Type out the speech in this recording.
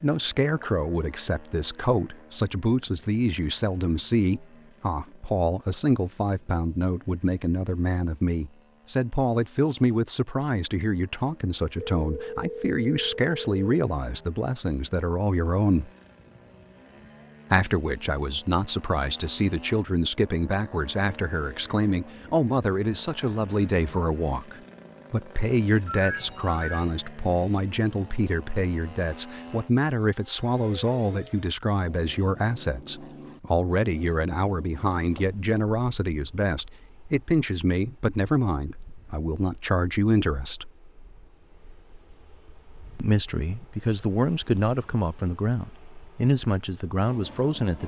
No scarecrow would accept this coat. Such boots as these you seldom see. Ah, Paul, a single 5-pound note would make another man of me." Said Paul, "It fills me with surprise to hear you talk in such a tone. I fear you scarcely realize the blessings that are all your own." After which I was not surprised to see the children skipping backwards after her, exclaiming, "Oh, Mother, it is such a lovely day for a walk." "But pay your debts," cried honest Paul, "my gentle Peter, pay your debts. What matter if it swallows all that you describe as your assets? Already you're an hour behind, yet generosity is best. It pinches me, but never mind. I will not charge you interest." Mystery, because the worms could not have come up from the ground, inasmuch as the ground was frozen at the